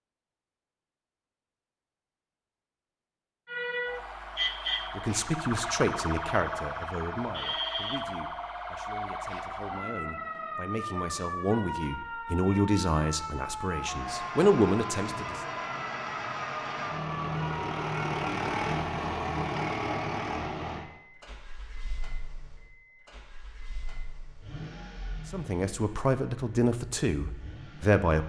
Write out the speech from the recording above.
The conspicuous traits in the character of her admirer. But with you, I shall only attempt to hold my own by making myself one with you in all your desires and aspirations. When a woman attempts to something as to a private little dinner for two, thereby